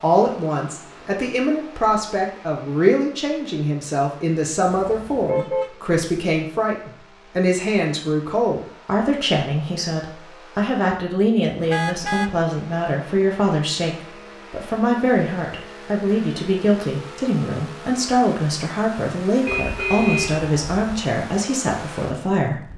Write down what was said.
all at once, at the imminent prospect of really changing himself into some other form, Chris became frightened, and his hands grew cold. "Arthur Channing," he said, "I have acted leniently in this unpleasant matter for your father's sake, but from my very heart I believe you to be guilty." Sitting room, and startled Mr. Harper, the lay clerk, almost out of his armchair as he sat before the fire.